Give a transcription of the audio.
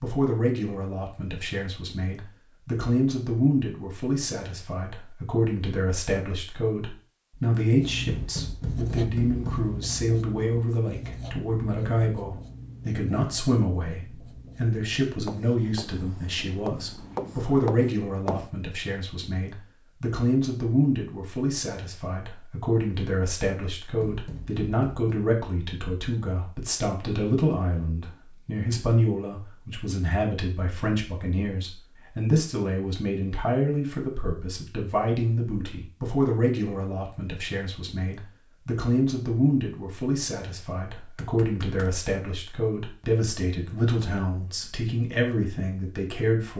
Before the regular allotment of shares was made, the claims of the wounded were fully satisfied according to their established code. Now the 8 ships with their demon crews sailed away over the lake toward Maracaibo. They could not swim away, and their ship was of no use to them as she was. Before the regular allotment of shares was made, the claims of the wounded were fully satisfied according to their established code. They did not go directly to Tortuga, but stopped at a little island near Hispaniola, which was inhabited by French buccaneers, and this delay was made entirely for the purpose of dividing the booty. Before the regular allotment of shares was made, the claims of the wounded were fully satisfied according to their established code. Devastated little towns, taking everything that they cared for